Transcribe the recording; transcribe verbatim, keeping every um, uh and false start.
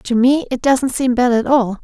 To me, it doesn't seem bad at all.